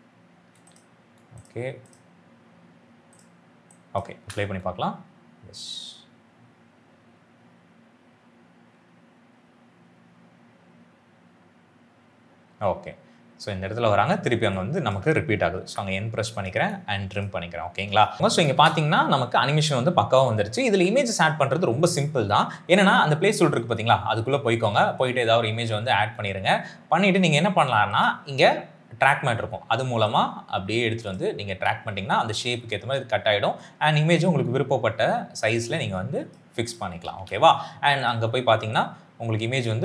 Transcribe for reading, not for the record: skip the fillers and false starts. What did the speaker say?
Okay play பண்ணி பார்க்கலாம். S, okay. So இந்த இடத்துல வராங்க, திருப்பி அங்கே வந்து நமக்கு ரிப்பீட் ஆகுது. ஸோ அங்கே ப்ரெஸ் பண்ணிக்கிறேன் அண்ட் ட்ரிம் பண்ணிக்கிறேன். ஓகேங்களா? ஸோ இங்கே பார்த்தீங்கன்னா நமக்கு அனிமேஷன் வந்து பக்காவாக வந்துருச்சு. இதில் இமேஜஸ் ஆட் பண்ணுறது ரொம்ப சிம்பிள் தான். ஏன்னா அந்த பிளேஸ் டூல் இருக்குது பார்த்தீங்களா, அதுக்குள்ளே போய்க்கோங்க. போயிட்டு ஏதாவது ஒரு இமேஜ் வந்து ஆட் பண்ணிடுங்க. பண்ணிவிட்டு நீங்கள் என்ன பண்ணலான்னா இங்கே ட்ராக் மேட் இருக்கும், அது மூலமாக அப்படியே எடுத்துகிட்டு வந்து நீங்கள் ட்ராக் பண்ணிட்டீங்கன்னா அந்த ஷேப்புக்கு ஏற்ற மாதிரி இது கட் ஆகிடும். அண்ட் இமேஜும் உங்களுக்கு விருப்பப்பட்ட சைஸில் நீங்கள் வந்து ஃபிக்ஸ் பண்ணிக்கலாம். ஓகேவா? அண்ட் அங்கே போய் பார்த்தீங்கன்னா உங்களுக்கு இமேஜ் வந்து